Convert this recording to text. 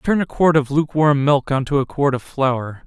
Turn a quart of lukewarm milk onto a quart of flour.